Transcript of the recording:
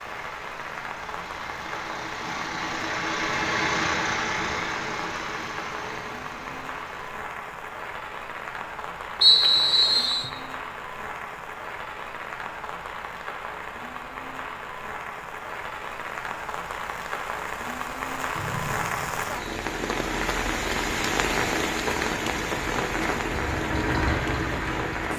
(no speech)